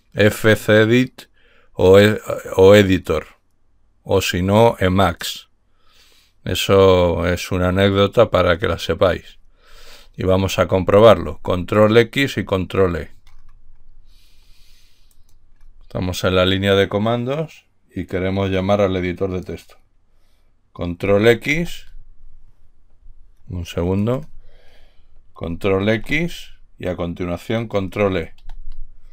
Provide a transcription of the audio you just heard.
FFedit o Editor, o si no Emacs. Eso es una anécdota para que la sepáis. Y vamos a comprobarlo. Control X y Control E. Estamos en la línea de comandos y queremos llamar al editor de texto. Control X. Un segundo. Control X y a continuación Control E.